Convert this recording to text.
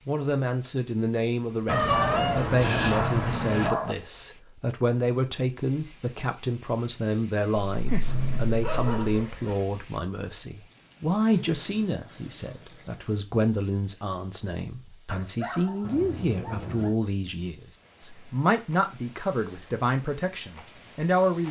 One of them answered in the name of the rest that they had nothing to say but this, that when they were taken the captain promised them their lives, and they humbly implored my mercy. "Why, Josina," he said, that was Gwendolen's aunt's name, "fancy seeing you here after all these years!" Might not be covered with divine protection, and our